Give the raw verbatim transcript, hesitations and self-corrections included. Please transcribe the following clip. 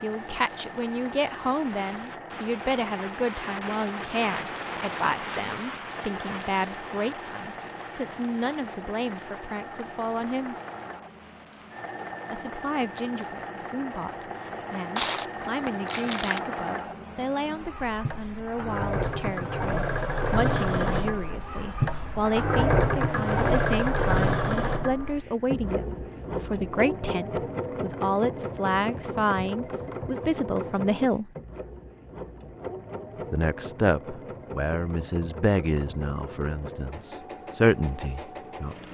You'll catch it when you get home then, so you'd better have a good time while you can," advised Sam, thinking Bab great fun, since none of the blame of her pranks would fall on him. A supply of gingerbread was soon bought, and, climbing the green bank above, they lay on the grass under a wild cherry tree, munching luxuriously, while they feasted their eyes at the same time on the splendours awaiting them, for the great tent, with all its flags flying, was visible from the hill. The next step, where Missus Begg is now, for instance. Certainty, not